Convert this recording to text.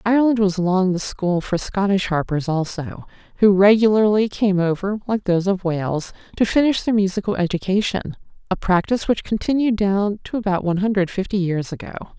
Ireland was long the school for Scottish harpers also, who regularly came over, like those of Wales, to finish their musical education, a practice which continued down to about 150 years ago.